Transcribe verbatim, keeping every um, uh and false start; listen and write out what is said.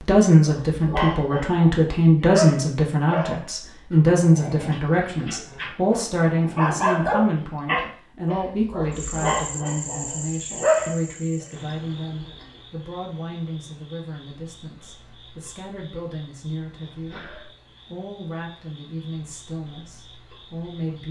Dozens of different people were trying to attain dozens of different objects in dozens of different directions, all starting from the same common point and all equally deprived of the means of information. Hairy trees dividing them, the broad windings of the river in the distance, the scattered buildings near to view, all wrapped in the evening stillness, all made beautiful.